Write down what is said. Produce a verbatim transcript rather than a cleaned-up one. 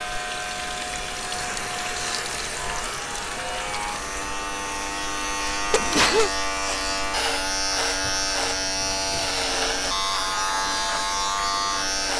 (no speech)